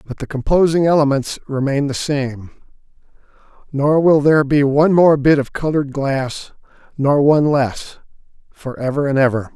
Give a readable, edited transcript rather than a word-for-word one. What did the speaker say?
but the composing elements remain the same. Nor will there be one more bit of colored glass, nor one less, forever and ever.